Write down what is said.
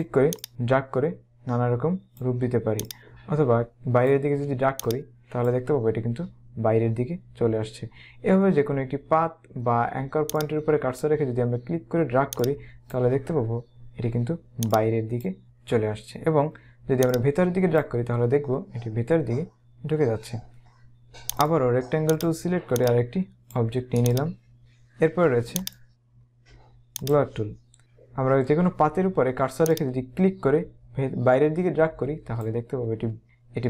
করে ড্র্যাগ করে নানা রকম রূপ দিতে পারি, অথবা বাইরের দিকে যদি ড্র্যাগ করি তাহলে দেখতে পাবো এটা কিন্তু বাইরের দিকে চলে আসছে। এভাবে যে কোনো একটি পাথ বা অ্যাঙ্কার পয়েন্টের উপরে কার্সর রেখে যদি আমরা ক্লিক করে ড্র্যাগ করি তাহলে দেখতে পাবো এটি কিন্তু বাইরের দিকে চলে আসছে, এবং যদি আমরা ভেতরের দিকে ড্র্যাগ করি তাহলে দেখব এটি ভেতরের দিকে ঢুকে যাচ্ছে। আবারও রেক্ট্যাঙ্গেল টুল সিলেক্ট করে আরেকটি অবজেক্ট নিয়ে নিলাম। এরপর রয়েছে ব্লার টুল। আমরা যে কোনো পাতের উপরে কার্সর রেখে যদি ক্লিক করে বাইরের দিকে ড্র্যাগ করি তাহলে দেখতে পাবো এটি